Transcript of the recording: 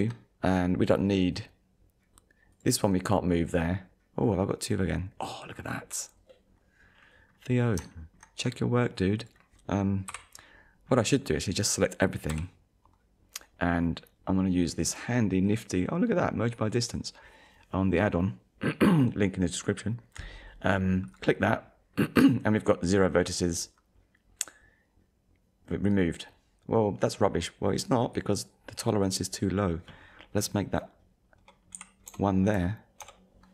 And we don't need... This one we can't move there. Oh, have I got 2 again? Oh, look at that. Theo, check your work, dude. What I should do is just select everything. And I'm going to use this handy, nifty... Oh, look at that. Merge by distance. On the add-on. Link in the description. Click that. And we've got 0 vertices removed. Well, that's rubbish. Well, it's not, because the tolerance is too low. Let's make that 1 there.